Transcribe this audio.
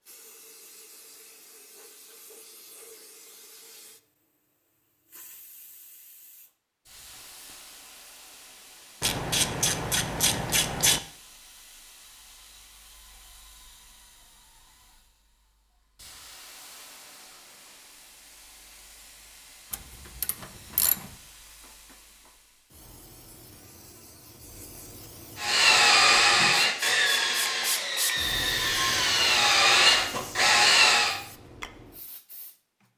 (no speech)